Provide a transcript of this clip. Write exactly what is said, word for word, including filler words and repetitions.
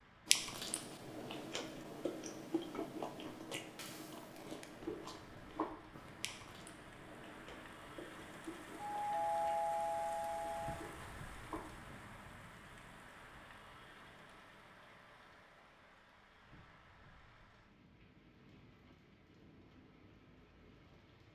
(no speech)